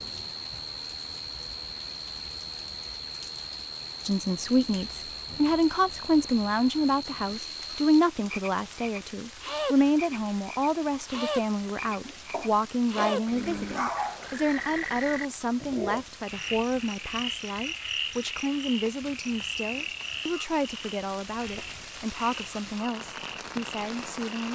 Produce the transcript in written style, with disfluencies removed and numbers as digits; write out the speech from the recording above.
Some sweetmeats, and had in consequence been lounging about the house, doing nothing for the last day or two, remained at home while all the rest of the family were out, walking, riding, or visiting. Is there an unutterable something left by the horror of my past life, which clings invisibly to me still? We will try to forget all about it, and talk of something else, he said, soothingly.